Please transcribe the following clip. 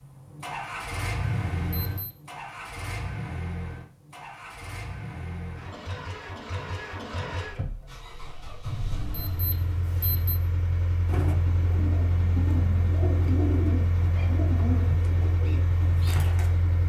(no speech)